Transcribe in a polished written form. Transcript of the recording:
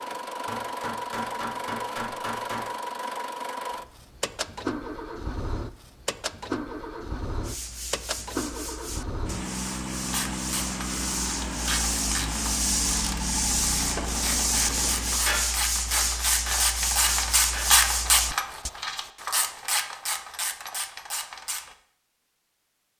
(no speech)